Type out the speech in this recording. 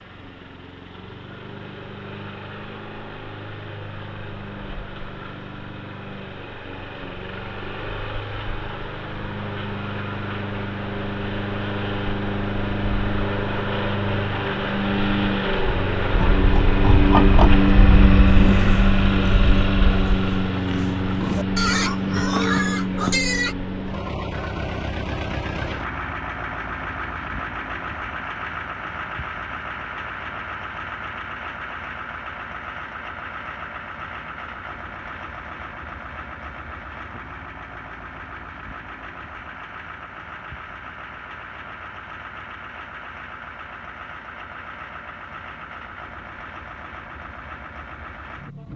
(no speech)